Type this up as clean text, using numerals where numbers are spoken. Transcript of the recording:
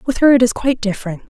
With her it is quite different.